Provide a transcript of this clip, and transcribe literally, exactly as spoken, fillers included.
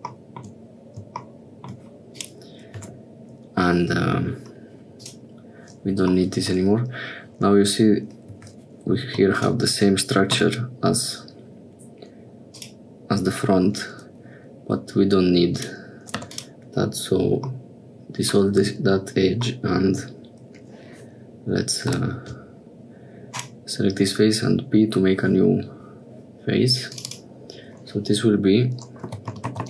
and um, we don't need this anymore. Now you see we here have the same structure as as the front, but we don't need that, so dissolve this, that edge, and let's uh, select this face and P to make a new face. So this will be